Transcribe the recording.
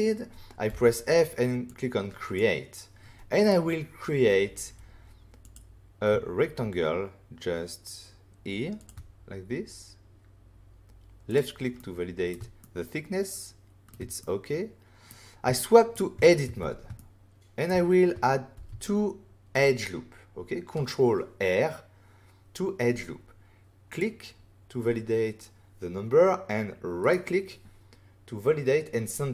I press F and click on create, and I will create a rectangle just here, like this. Left click to validate the thickness, it's okay. I swap to edit mode, and I will add 2 edge loop, okay, Control R, 2 edge loop. Click to validate the number, and right click to validate and send